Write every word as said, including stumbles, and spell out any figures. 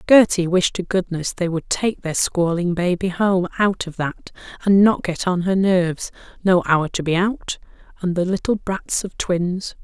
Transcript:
Gertie wished to goodness they would take their squalling baby home out of that and not get on her nerves. No hour to be out, and the little brats of twins